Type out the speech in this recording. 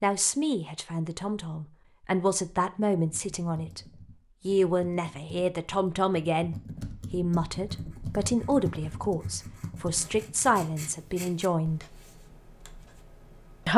Now Smee had found the tom-tom, and was at that moment sitting on it. "You will never hear the tom-tom again," he muttered, but inaudibly of course, for strict silence had been enjoined.